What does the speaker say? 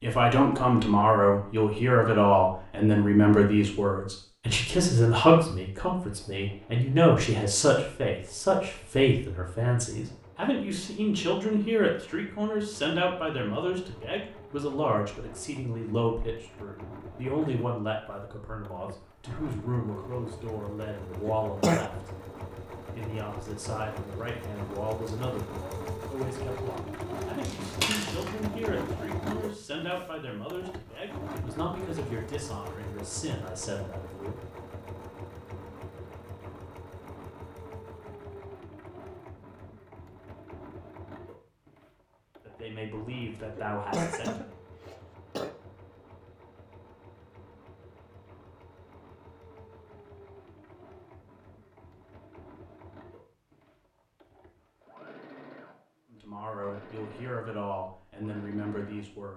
If I don't come tomorrow, you'll hear of it all, and then remember these words." And she kisses and hugs me, comforts me, and you know she has such faith in her fancies. "Haven't you seen children here at street corners sent out by their mothers to beg?" It was a large but exceedingly low-pitched room, the only one let by the Capernaumons, to whose room a closed door led to the wall on the left. In the opposite side, on the right-hand wall, was another door, always kept locked. "Haven't you seen children here at street corners sent out by their mothers to beg?" "It was not because of your dishonor and your sin I said that of you." "That they may believe that thou hast sent me." "Tomorrow you'll hear of it all, and then remember these words."